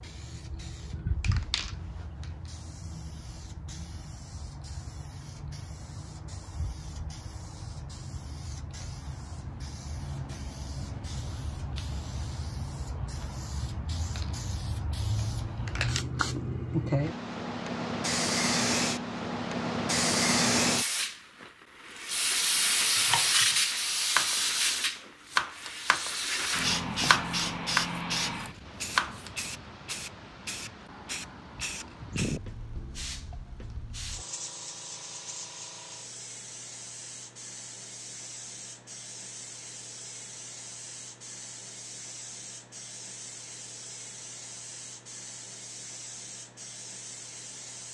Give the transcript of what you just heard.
Okay.